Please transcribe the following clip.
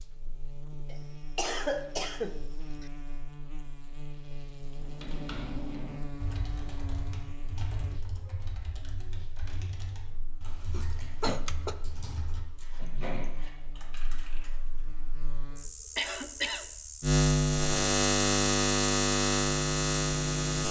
(no speech)